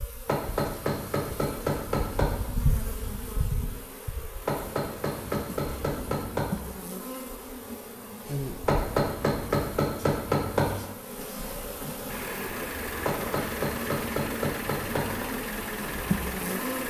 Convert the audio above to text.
(no speech)